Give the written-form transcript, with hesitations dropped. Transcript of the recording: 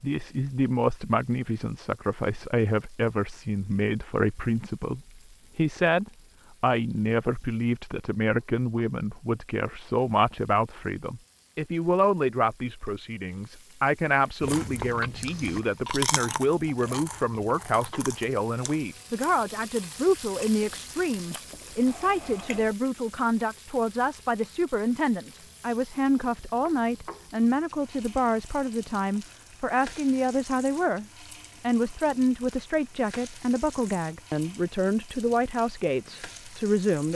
This is the most magnificent sacrifice I have ever seen made for a principle, he said. I never believed that American women would care so much about freedom. If you will only drop these proceedings, I can absolutely guarantee you that the prisoners will be removed from the workhouse to the jail in a week. The guards acted brutal in the extreme, incited to their brutal conduct towards us by the superintendent. I was handcuffed all night and manacled to the bars part of the time for asking the others how they were, and was threatened with a straitjacket and a buckle gag, and returned to the White House gates to resume